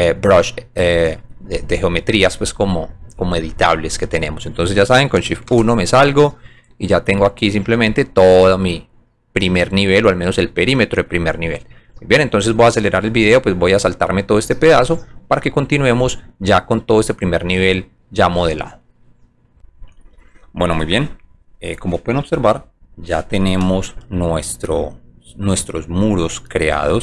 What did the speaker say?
brush de geometrías pues como editables que tenemos. Entonces ya saben, con Shift 1 me salgo y ya tengo aquí simplemente todo mi primer nivel, o al menos el perímetro de primer nivel. Muy bien, entonces voy a acelerar el video, pues voy a saltarme todo este pedazo para que continuemos ya con todo este primer nivel ya modelado. Bueno, muy bien, como pueden observar, ya tenemos nuestros muros creados.